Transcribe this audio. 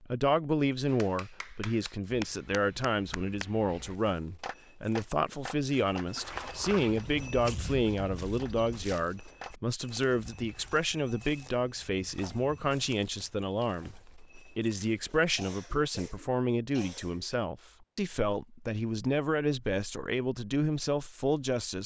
A dog believes in war, but he is convinced that there are times when it is moral to run. And the thoughtful physiognomist, seeing a big dog fleeing out of a little dog's yard, must observe that the expression of the big dog's face is more conscientious than alarm. It is the expression of a person performing a duty to himself. He felt that he was never at his best or able to do himself full justice